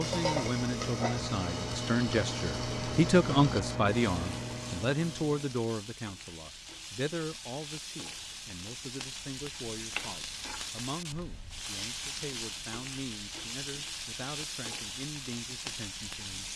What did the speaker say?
Holding the women and children aside with a stern gesture, he took Uncas by the arm and led him toward the door of the council lodge. Thither all the chiefs and most of the distinguished warriors followed, among whom the anxious Heyward found means to enter without attracting any dangerous attention to himself.